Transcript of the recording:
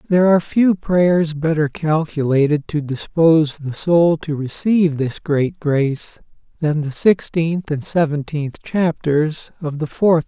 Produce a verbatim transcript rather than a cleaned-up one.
There are few prayers better calculated to dispose the soul to receive this great grace than the sixteenth and seventeenth chapters of the fourth